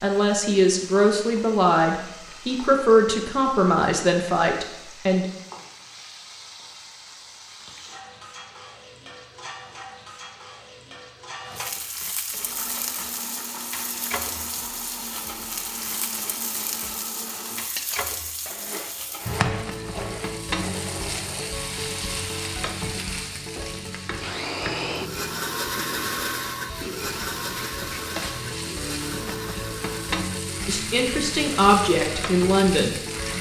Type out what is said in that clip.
Unless he is grossly belied, he preferred to compromise than fight, and interesting object in London.